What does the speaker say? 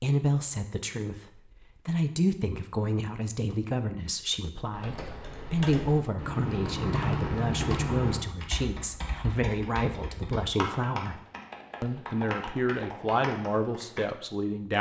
Annabelle said the truth. "That I do think of going out as daily governess," she replied, bending over Carnation to hide the blush which rose to her cheeks, a very rival to the blushing flower. And there appeared a flight of marble steps leading